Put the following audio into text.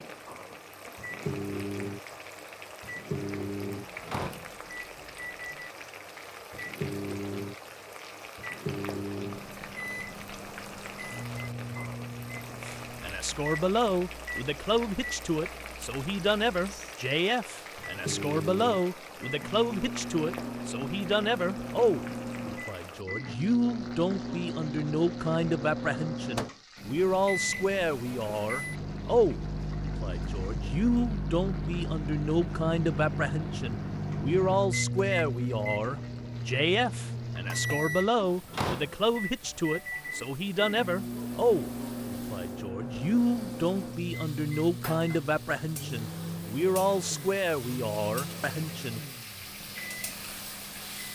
And a score below with a clove hitched to it, so he done ever, JF. And a score below with a clove hitched to it, so he done ever. Oh, replied George, you don't be under no kind of apprehension. We're all square, we are. Oh, replied George, you don't be under no kind of apprehension. We're all square, we are. JF. And a score below with a clove hitched to it, so he done ever. Oh, replied George, you don't be under no kind of apprehension. We're all square, we are. Apprehension.